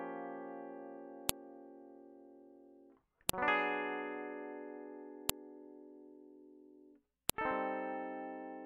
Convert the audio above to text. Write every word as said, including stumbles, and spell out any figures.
(no speech)